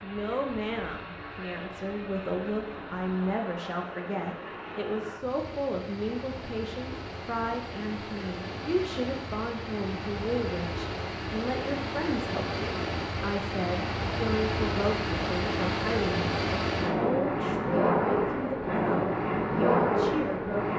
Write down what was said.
No, ma'am, he answered, with a look I never shall forget. It was so full of mingled patience, pride, and pain. "You should have gone home to Woolwich, and let your friends help you," I said, feeling provoked with him for hiding myself. "Oh, shrieking right through the crowd," the Old Cheer broke